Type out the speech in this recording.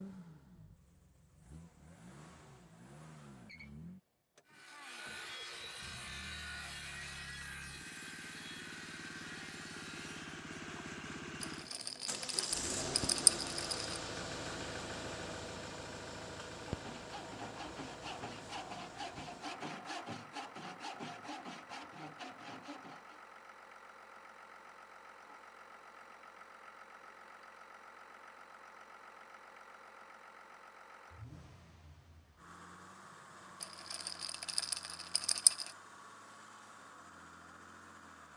(no speech)